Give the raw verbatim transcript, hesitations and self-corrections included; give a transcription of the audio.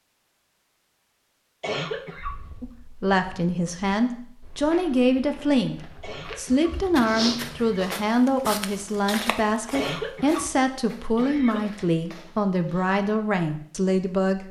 Left in his hand, Johnny gave it a fling, slipped an arm through the handle of his lunch basket, and set to pulling mightily on the bridle rein. Ladybug